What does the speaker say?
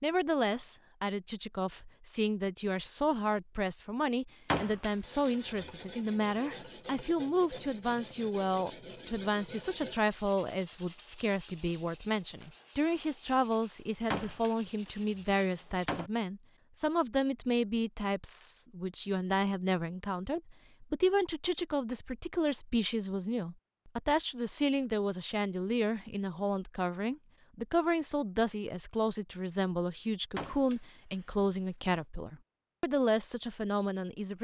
Nevertheless, added Chichikov, seeing that you are so hard pressed for money and that I am so interested in the matter, I feel moved to advance you such a trifle as would scarcely be worth mentioning. During his travels, it had befallen him to meet various types of men. Some of them it may be types which you and I have never encountered, but even to Chichikov this particular species was new. Attached to the ceiling there was a chandelier in a holland covering, the covering so dusty as closely to resemble a huge cocoon enclosing a caterpillar. Nevertheless, such a phenomenon is